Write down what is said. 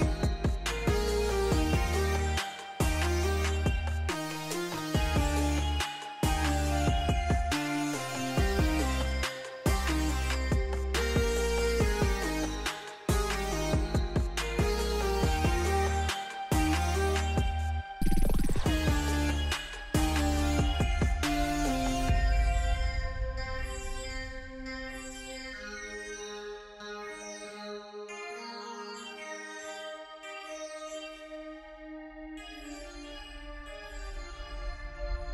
(no speech)